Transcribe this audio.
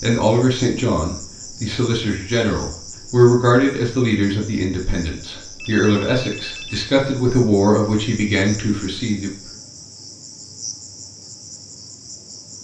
and Oliver St. John, the Solicitors General, were regarded as the leaders of the Independents. The Earl of Essex, disgusted with the war of which he began to foresee the